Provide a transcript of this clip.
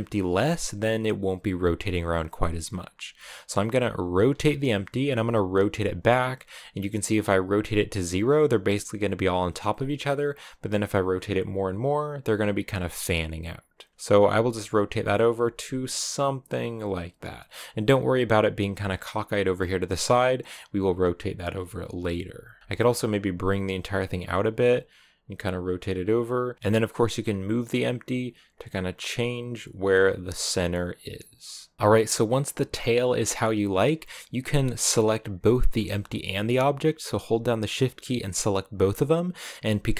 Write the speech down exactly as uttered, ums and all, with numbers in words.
empty less, then it won't be rotating around quite as much. So I'm going to rotate the empty and I'm going to rotate it back. And you can see if I rotate it to zero, they're basically going to be all on top of each other. But then if I rotate it more and more, they're going to be kind of fanning out. So I will just rotate that over to something like that. And don't worry about it being kind of cockeyed over here to the side. We will rotate that over later. I could also maybe bring the entire thing out a bit and kind of rotate it over. And then of course you can move the empty to kind of change where the center is. All right, so once the tail is how you like, you can select both the empty and the object. So hold down the shift key and select both of them. And because